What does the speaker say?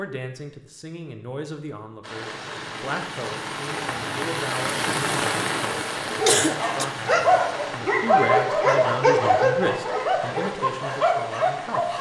More dancing to the singing and noise of the onlookers, black fellows came from the little valley and the two rags tied around his neck and wrist, in imitation of the